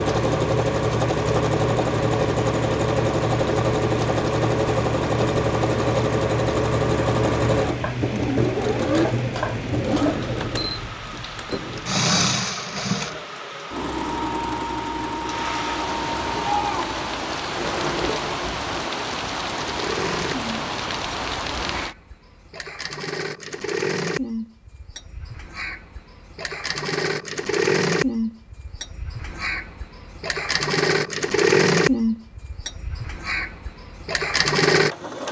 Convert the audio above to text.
(no speech)